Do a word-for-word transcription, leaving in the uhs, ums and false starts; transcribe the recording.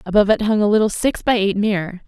Above it hung a little six by eight mirror.